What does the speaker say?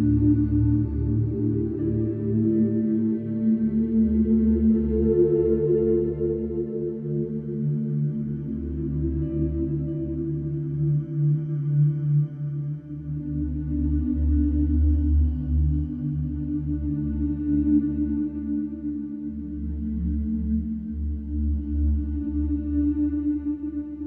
(no speech)